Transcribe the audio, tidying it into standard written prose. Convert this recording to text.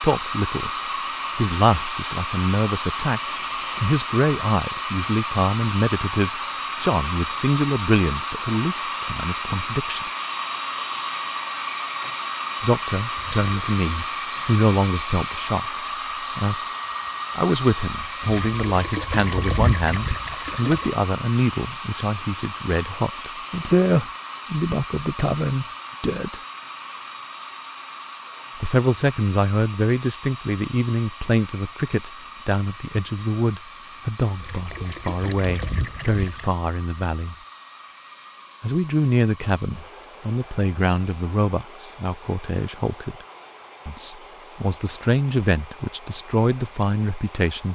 talked little. His laugh was like a nervous attack, and his grey eyes, usually calm and meditative, shone with singular brilliance at the least sign of contradiction. The doctor, turning to me, who no longer felt the shock, asked, I was with him, holding the lighted candle with one hand, and with the other a needle which I heated red hot. Up there, in the back of the tavern, dead. For several seconds I heard very distinctly the evening plaint of a cricket down at the edge of the wood, a dog barking far away, very far in the valley. As we drew near the cavern, on the playground of the roebucks, our cortege halted. Once was the strange event which destroyed the fine reputation